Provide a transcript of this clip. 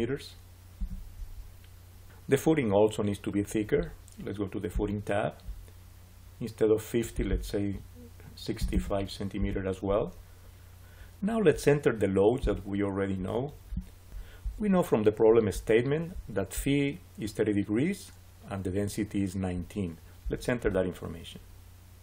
meters. The footing also needs to be thicker. Let's go to the footing tab. Instead of 50, let's say 65 centimeters as well. Now let's enter the loads that we already know. We know from the problem statement that phi is 30 degrees and the density is 19. Let's enter that information.